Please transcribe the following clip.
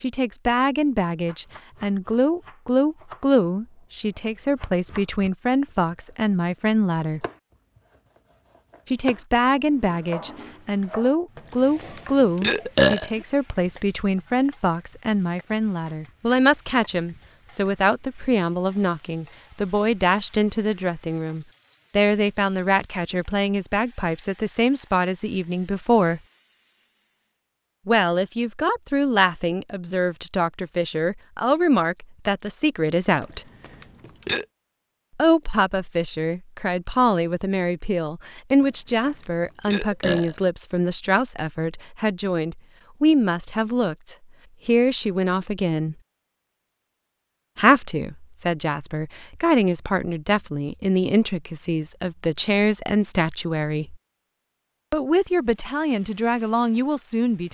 She takes bag and baggage, and glue, glue, glue, she takes her place between friend Fox and my friend Ladder. She takes bag and baggage, and glue, glue, glue, she takes her place between friend Fox and my friend Ladder. Well, I must catch him. So without the preamble of knocking, the boy dashed into the dressing room. There they found the rat-catcher playing his bagpipes at the same spot as the evening before. "Well, if you've got through laughing," observed Dr. Fisher, "I'll remark that the secret is out." "Oh, Papa Fisher!" cried Polly with a merry peal, in which Jasper, unpuckering his lips from the Strauss effort, had joined. "We must have looked." Here she went off again. "Have to," said Jasper, guiding his partner deftly in the intricacies of the chairs and statuary. "But with your battalion to drag along, you will soon be